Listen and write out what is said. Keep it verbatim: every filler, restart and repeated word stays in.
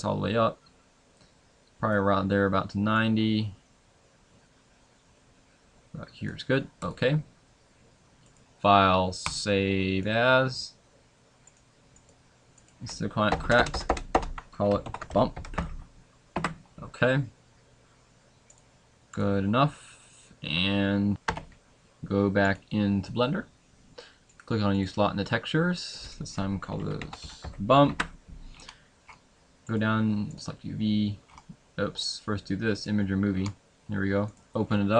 all the way up. Probably around there, about to ninety. Right here is good. Okay. File, save as. It's the client cracks. Call it bump. Okay. Good enough. And go back into Blender. Click on a new slot in the textures. This time call this bump. Go down, select U V. Oops, first do this, image or movie. There we go. Open it up.